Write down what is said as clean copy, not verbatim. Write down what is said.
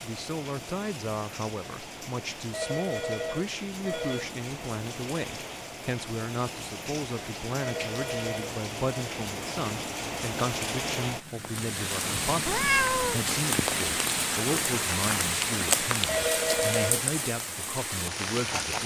The solar tides are, however, much too small to appreciably push any planet away. Hence we are not to suppose that the planet originated by budding from the Sun, in contradiction of the nebular hypothesis. Had seen it before. The work was mining through the tunnel, and they had no doubt that the coffin was the work of the